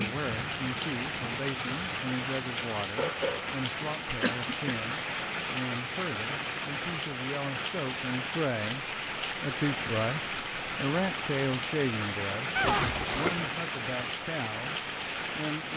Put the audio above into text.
where you see a basin and a jug of water and a slop pail of tin, and further a piece of yellow soap and tray, a toothbrush, a rat tail shaving brush, one huckaback towel, and